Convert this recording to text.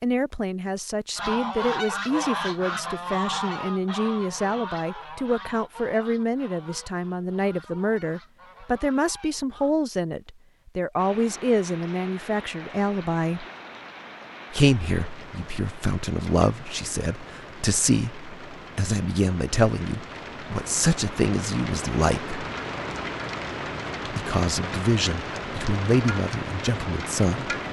An airplane has such speed that it was easy for Woods to fashion an ingenious alibi to account for every minute of his time on the night of the murder, but there must be some holes in it. There always is in a manufactured alibi. "Came here, you pure fountain of love," she said, "to see, as I began by telling you, what such a thing as you was like. The cause of division between lady mother and gentleman's son.